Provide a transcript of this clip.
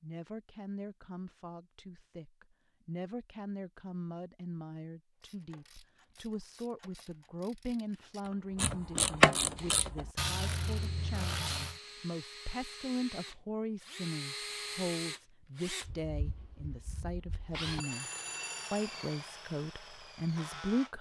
Never can there come fog too thick, never can there come mud and mire too deep, to assort with the groping and floundering condition which this high court of chancery, most pestilent of hoary sinners, holds this day in the sight of heaven and earth. White waistcoat and his blue